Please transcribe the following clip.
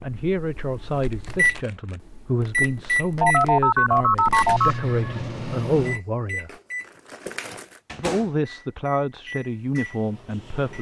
And here at your side is this gentleman, who has been so many years in armies, decorated, an old warrior. For all this, the clouds shed a uniform and purple